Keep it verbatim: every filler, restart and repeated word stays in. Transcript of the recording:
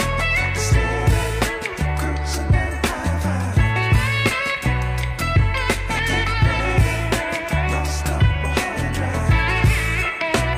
(no speech)